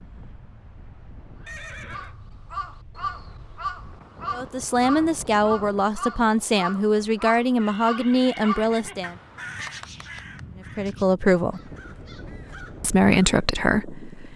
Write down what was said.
Both the slam and the scowl were lost upon Sam, who was regarding a mahogany umbrella stand of critical approval. Mary interrupted her.